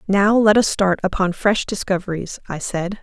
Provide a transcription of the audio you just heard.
Now let us start upon fresh discoveries, I said.